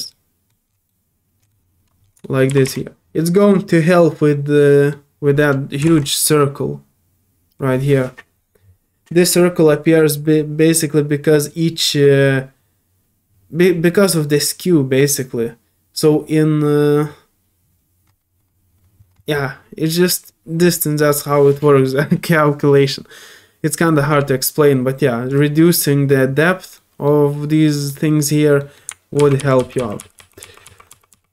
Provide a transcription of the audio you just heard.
like this here. It's going to help with that huge circle right here. This circle appears basically because because of the skew, basically. So in yeah, it's just distance. That's how it works. Calculation. It's kind of hard to explain, but yeah, reducing the depth of these things here would help you out.